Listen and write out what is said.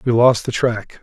We lost the track.